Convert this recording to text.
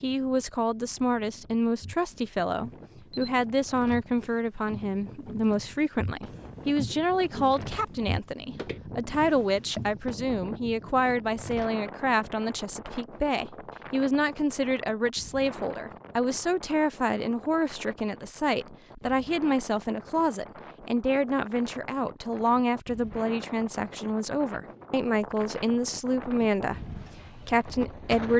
he who was called the smartest and most trusty fellow, who had this honor conferred upon him the most frequently. He was generally called Captain Anthony, a title which, I presume, he acquired by sailing a craft on the Chesapeake Bay. He was not considered a rich slaveholder. I was so terrified and horror-stricken at the sight that I hid myself in a closet, and dared not venture out till long after the bloody transaction was over. St. Michael's in the sloop Amanda, Captain Edward